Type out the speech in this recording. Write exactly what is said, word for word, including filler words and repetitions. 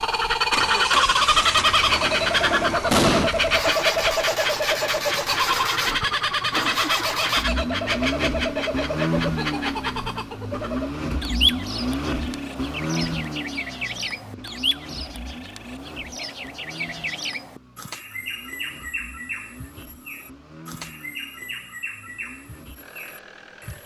(no speech)